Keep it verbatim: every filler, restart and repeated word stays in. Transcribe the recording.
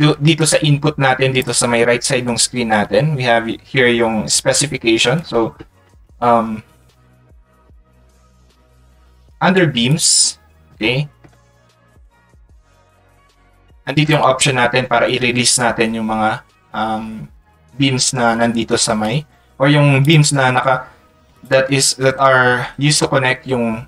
dito sa input natin, dito sa may right side ng screen natin, we have here yung specification. So, um, under beams, okay, andito yung option natin para i-release natin yung mga um, beams na nandito sa may, or yung beams na naka, that is, that are used to connect yung